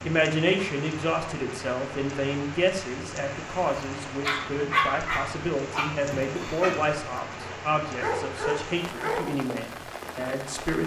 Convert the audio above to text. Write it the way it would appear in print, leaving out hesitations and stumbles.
Imagination exhausted itself in vain guesses at the causes which could, by possibility, have made the poor Weishaupt objects of such hatred to any man. Had spirit